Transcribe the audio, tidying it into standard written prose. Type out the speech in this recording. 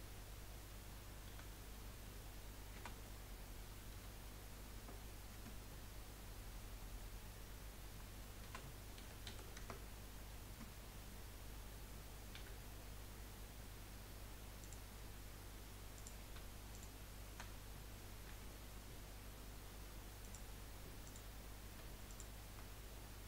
(no speech)